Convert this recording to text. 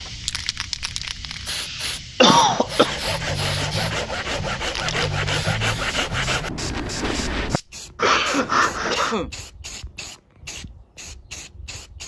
(no speech)